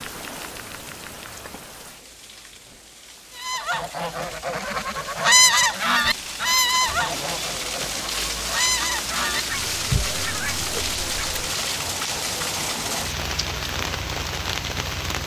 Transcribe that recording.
(no speech)